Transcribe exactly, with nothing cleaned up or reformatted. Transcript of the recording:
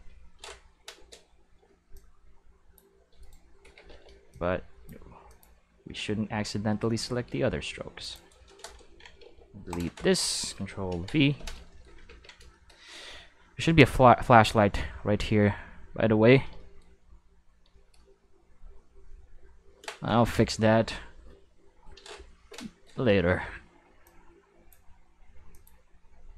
But we shouldn't accidentally select the other strokes. Delete this, Control V. There should be a fla flashlight right here, by the way. I'll fix that later.